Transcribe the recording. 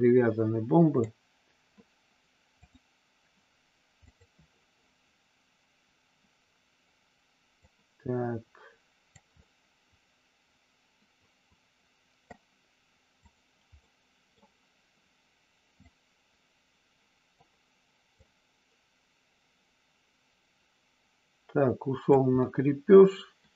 привязаны бомбы. Так. Так, ушел на крепеж.